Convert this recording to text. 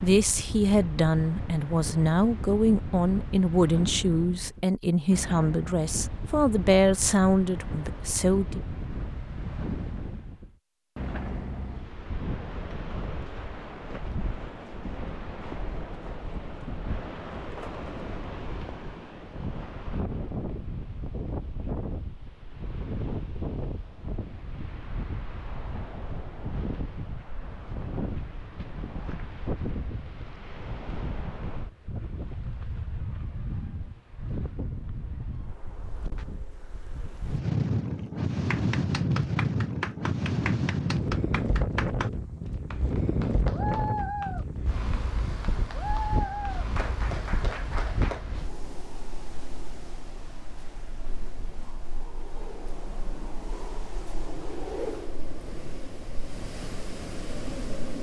This he had done, and was now going on in wooden shoes and in his humble dress, for the bell sounded so deep.